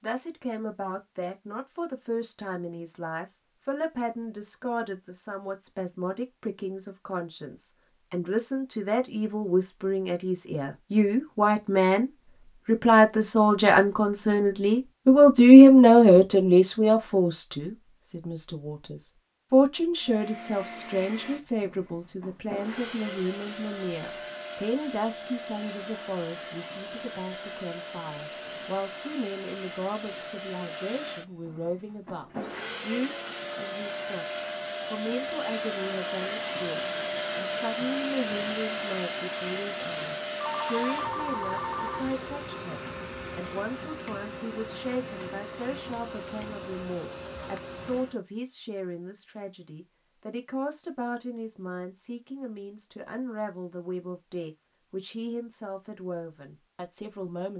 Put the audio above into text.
Thus it came about that, not for the first time in his life, Philip Hadden discarded the somewhat spasmodic prickings of conscience, and listened to that evil whispering at his ear. "You, white man," replied the soldier unconcernedly. "We will do him no hurt unless we are forced to," said Mr. Waters. Fortune showed itself strangely favorable to the plans of Nahoon and Nanea. 10 dusky sons of the forest were seated about the campfire, while 2 men in the garb of civilization were roving about. We stopped, for mental agony had done its work, and suddenly Nahoon went mad before his eyes. Curiously enough, the sight touched him, and once or twice he was shaken by so sharp a pang of remorse at the thought of his share in this tragedy, that he cast about in his mind, seeking a means to unravel the web of death which he himself had woven. At several moments